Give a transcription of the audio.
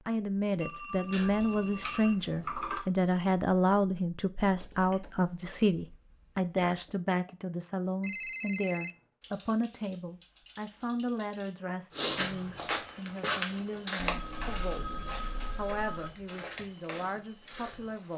I admitted that the man was a stranger and that I had allowed him to pass out of the city. I dashed back into the salon, and there, upon a table, I found a letter addressed to me in her familiar hand, a vote. However, he received the largest popular vote.